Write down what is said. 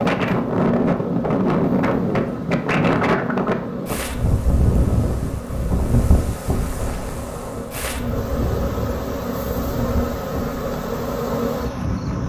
(no speech)